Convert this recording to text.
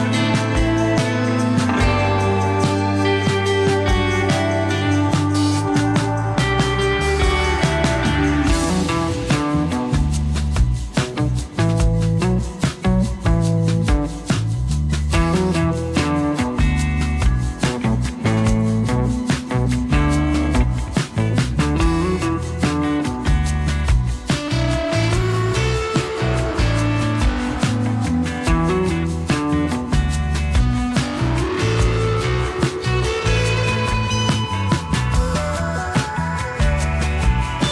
(no speech)